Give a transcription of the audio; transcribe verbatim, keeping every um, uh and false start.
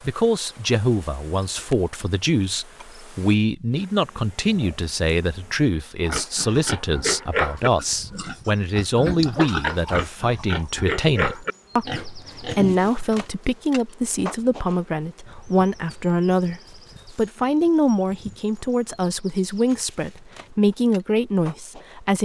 Because Jehovah once fought for the Jews, we need not continue to say that the truth is solicitous about us, when it is only we that are fighting to attain it. And now fell to picking up the seeds of the pomegranate, one after another. But finding no more, he came towards us with his wings spread, making a great noise, as